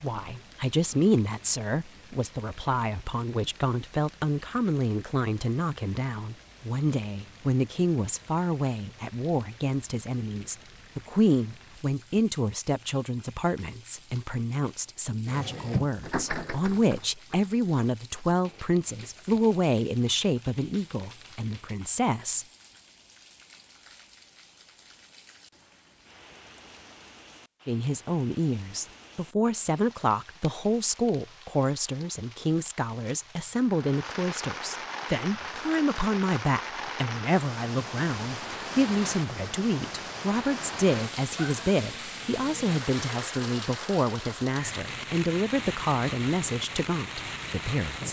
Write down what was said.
"Why, I just mean that, sir," was the reply, upon which Gaunt felt uncommonly inclined to knock him down. One day, when the king was far away at war against his enemies, the queen went into her stepchildren's apartments and pronounced some magical words, on which every one of the 12 princes flew away in the shape of an eagle, and the princess in his own ears. Before 7 o'clock the whole school, choristers and king's scholars, assembled in the cloisters. "Then climb upon my back, and whenever I look round, give me some bread to eat." Roberts did as he was bid. He also had been to Helstonleigh before with his master, and delivered the card and message to Gaunt. The parents